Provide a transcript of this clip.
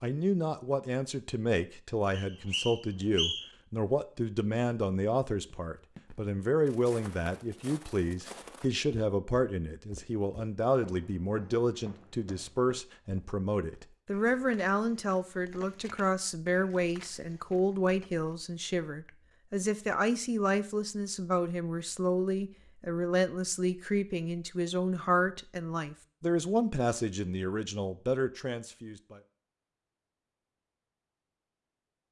I knew not what answer to make till I had consulted you, nor what to demand on the author's part, but am very willing that, if you please, he should have a part in it, as he will undoubtedly be more diligent to disperse and promote it. The Reverend Alan Telford looked across the bare wastes and cold white hills and shivered, as if the icy lifelessness about him were slowly and relentlessly creeping into his own heart and life. There is one passage in the original better transfused by